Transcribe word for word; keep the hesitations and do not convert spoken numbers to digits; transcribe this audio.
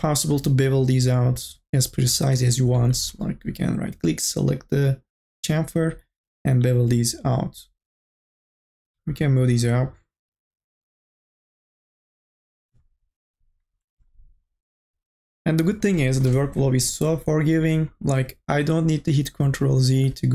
possible to bevel these out as precise as you want. Like we can right click, select the chamfer and bevel these out. We can move these up. And the good thing is the workflow is so forgiving. Like I don't need to hit control Z to